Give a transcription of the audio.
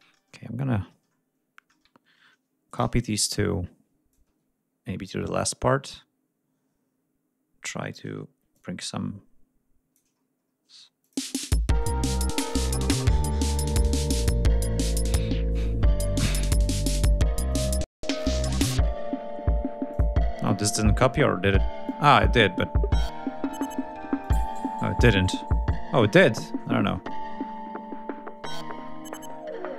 Okay, I'm gonna copy these two, maybe to the last part. Try to bring some. Oh, this didn't copy, or did it? Ah, it did, but... Oh, it didn't. Oh, it did. I don't know.